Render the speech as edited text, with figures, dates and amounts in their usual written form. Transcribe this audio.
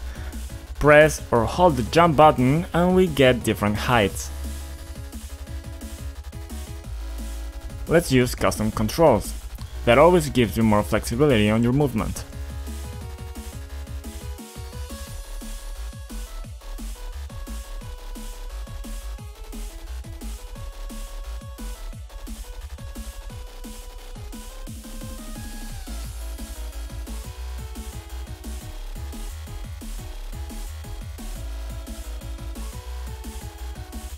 Press or hold the jump button and we get different heights. Let's use custom controls. That always gives you more flexibility on your movement.